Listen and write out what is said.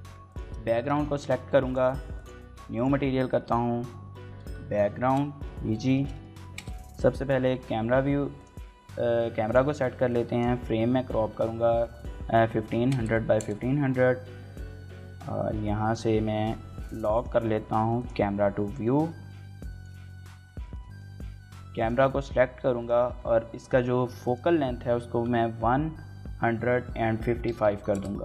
Background को select करूँगा, new material करता हूँ, बैकग्राउंड VG। सबसे पहले कैमरा को सेट कर लेते हैं। फ्रेम में क्रॉप करूँगा 1500 बाय 1500 और यहाँ से मैं लॉक कर लेता हूँ कैमरा टू व्यू। कैमरा को सिलेक्ट करूँगा और इसका जो फोकल लेंथ है उसको मैं 155 कर दूँगा।